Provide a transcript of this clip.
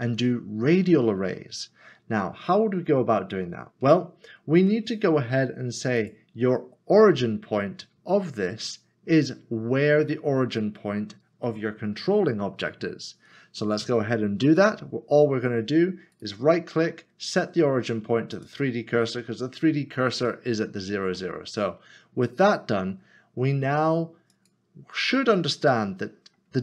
and do radial arrays. Now, how would we go about doing that? Well, we need to go ahead and say your origin point of this is where the origin point of your controlling object is. So let's go ahead and do that. All we're going to do is right click, set the origin point to the 3D cursor, because the 3D cursor is at the 0, 0. So with that done, we now should understand that the